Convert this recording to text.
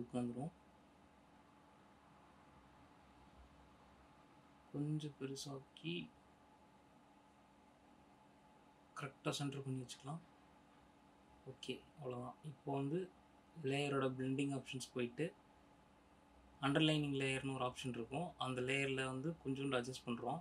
உட்காந்துரும். கொஞ்சம் பெருசாக்கி கரெக்டாக சென்டர் பண்ணி வச்சுக்கலாம். ஓகே, அவ்வளோதான். இப்போ வந்து லேயரோட பிளெண்டிங் ஆப்ஷன்ஸ் போயிட்டு அண்டர்லைனிங் லேயர்னு ஒரு ஆப்ஷன் இருக்கும். அந்த லேயரில் வந்து கொஞ்சோண்டு அட்ஜஸ்ட் பண்ணுறோம்.